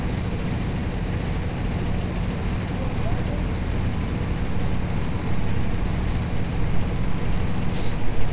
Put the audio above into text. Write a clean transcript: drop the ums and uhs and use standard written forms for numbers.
(no speech)